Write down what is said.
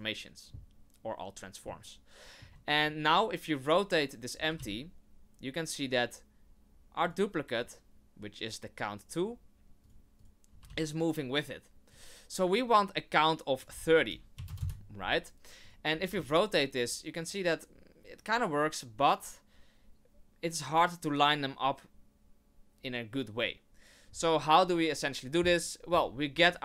transformations or all transforms. And now if you rotate this empty, you can see that our duplicate, which is the count 2, is moving with it. So we want a count of 30, right? And if you rotate this, you can see that it kind of works, but it's hard to line them up in a good way. So how do we essentially do this? Well, we get